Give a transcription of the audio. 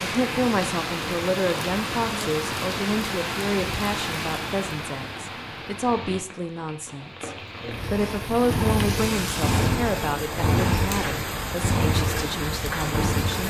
I can't throw myself into a litter of young foxes or get into a fury of passion about pheasants' eggs. It's all beastly nonsense. But if a fellow can only bring himself to care about it, that wouldn't matter. Less anxious to change the conversation.